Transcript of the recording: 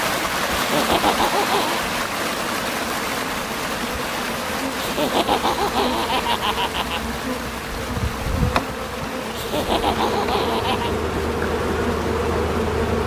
(no speech)